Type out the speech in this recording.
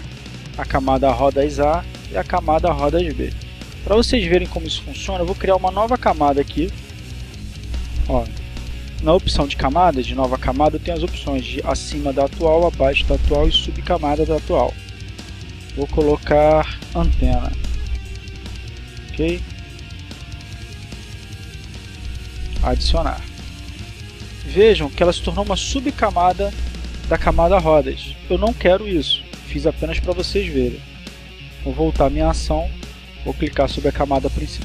a camada rodas A e a camada rodas B. Para vocês verem como isso funciona, eu vou criar uma nova camada aqui. Ó, na opção de camadas, de nova camada, eu tenho as opções de acima da atual, abaixo da atual e subcamada da atual. Vou colocar antena. Ok? Adicionar. Vejam que ela se tornou uma subcamada da camada rodas. Eu não quero isso, fiz apenas para vocês verem. Vou voltar à minha ação, vou clicar sobre a camada principal.